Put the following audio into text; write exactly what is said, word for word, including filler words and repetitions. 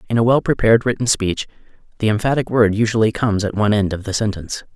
In a well-prepared written speech, the emphatic word usually comes at one end of the sentence.